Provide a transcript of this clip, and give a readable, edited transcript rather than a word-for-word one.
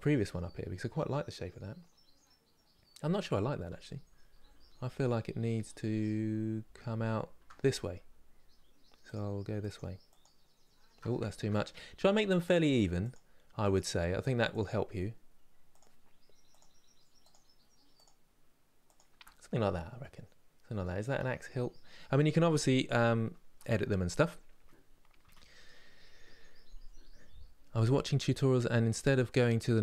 previous one up here, because I quite like the shape of that. I'm not sure I like that actually. I feel like it needs to come out this way. So I'll go this way. Oh, that's too much. Try and make them fairly even, I would say. I think that will help you. Something like that, I reckon. Something like that. Is that an axe hilt? I mean, you can obviously edit them and stuff. I was watching tutorials, and instead of going to the